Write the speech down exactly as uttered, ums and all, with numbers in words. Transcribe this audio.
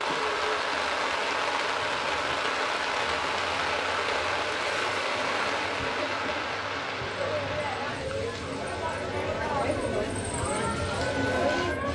(no speech)